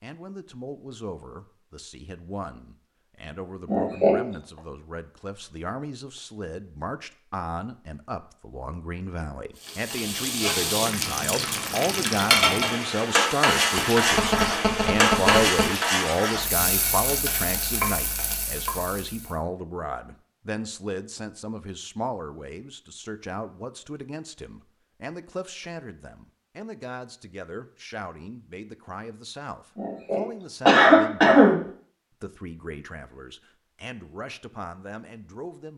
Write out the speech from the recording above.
And when the tumult was over, the sea had won, and over the broken remnants of those red cliffs, the armies of Slid marched on and up the long green valley. At the entreaty of their Dawnchild, all the gods made themselves stars for torches, and far away through all the sky followed the tracks of night, as far as he prowled abroad. Then Slid sent some of his smaller waves to search out what stood against him, and the cliffs shattered them. And the gods together, shouting, bade the cry of the south, calling the south wind, the three gray travelers, and rushed upon them and drove them